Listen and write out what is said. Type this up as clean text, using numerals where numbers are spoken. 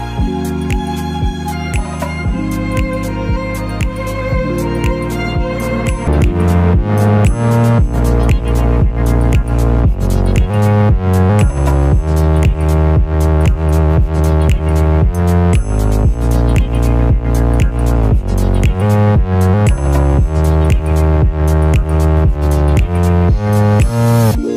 (no speech)